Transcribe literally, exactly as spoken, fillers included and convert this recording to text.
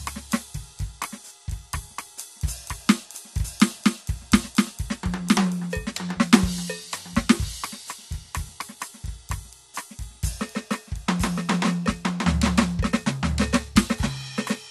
(no speech)